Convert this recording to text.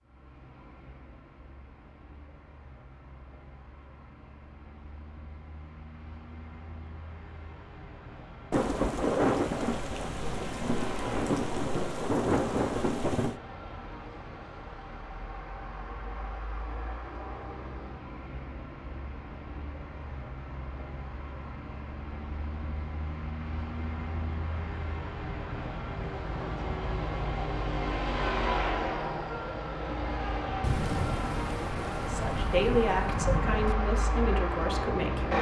Daily acts of kindness and intercourse could make.